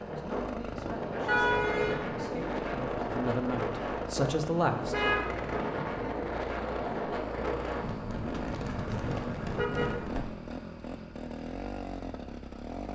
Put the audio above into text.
There's no one we expect to escape the power of another night, such as the last.